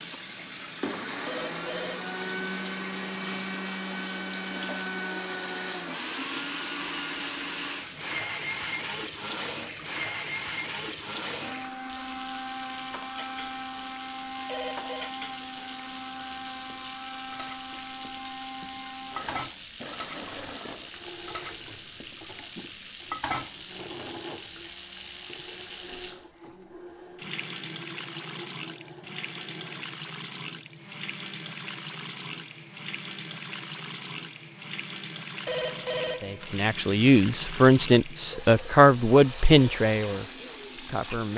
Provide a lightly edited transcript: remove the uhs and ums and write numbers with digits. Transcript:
They can actually use, for instance, a carved wood pin tray or copper